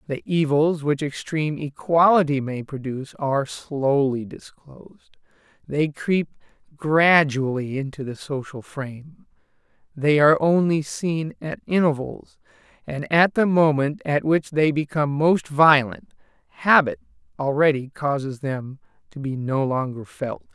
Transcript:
The evils which extreme equality may produce are slowly disclosed. They creep gradually into the social frame. They are only seen at intervals, and at the moment at which they become most violent, habit already causes them to be no longer felt.